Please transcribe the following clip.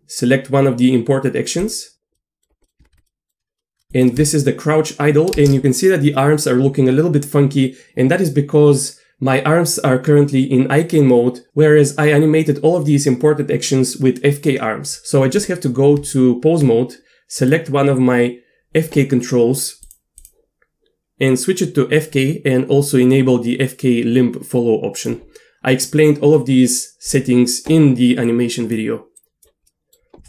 select one of the imported actions. And this is the crouch idle. And you can see that the arms are looking a little bit funky. And that is because my arms are currently in IK mode, whereas I animated all of these imported actions with FK arms. So I just have to go to pose mode, select one of my FK controls, and switch it to FK, and also enable the FK limb follow option. I explained all of these settings in the animation video.